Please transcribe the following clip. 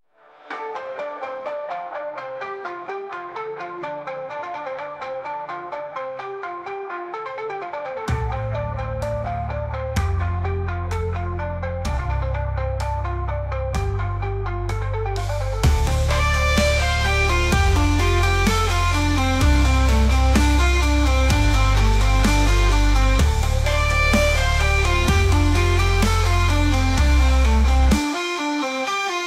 (no speech)